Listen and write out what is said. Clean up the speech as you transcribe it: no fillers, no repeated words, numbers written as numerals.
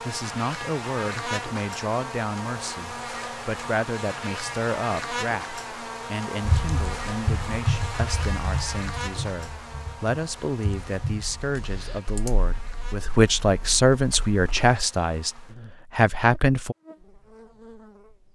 This is not a word that may draw down mercy, but rather that may stir up wrath, and enkindle indignation less than our sins deserve. Let us believe that these scourges of the Lord, with which like servants we are chastised, have happened for